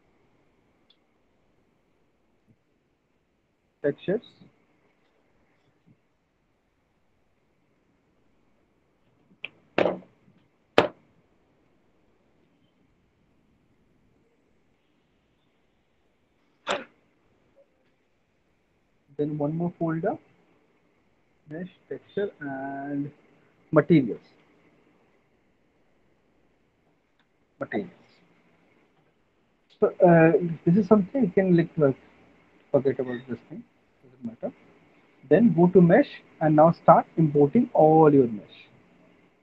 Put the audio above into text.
textures, then one more folder, mesh, texture, and materials. So this is something you can forget about this thing, doesn't matter. Then go to mesh and now start importing all your mesh.